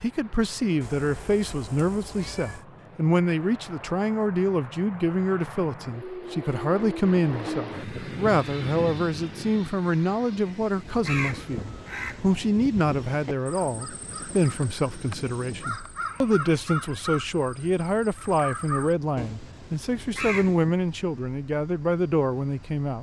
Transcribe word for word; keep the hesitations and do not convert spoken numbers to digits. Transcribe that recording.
He could perceive that her face was nervously set, and when they reached the trying ordeal of Jude giving her to Philistine, she could hardly command herself. Rather, however, as it seemed from her knowledge of what her cousin must feel, whom she need not have had there at all, than from self-consideration. Though the distance was so short, he had hired a fly from the Red Lion, and six or seven women and children had gathered by the door when they came out.